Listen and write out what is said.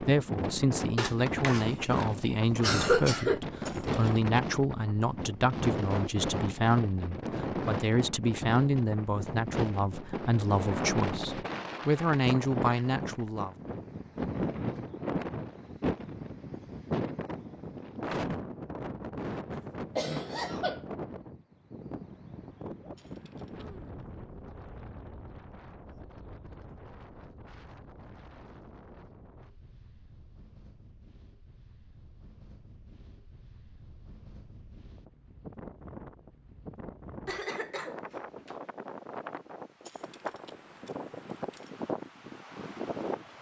Therefore, since the intellectual nature of the angels is perfect, only natural and not deductive knowledge is to be found in them, but there is to be found in them both natural love and love of choice. Whether an angel by natural love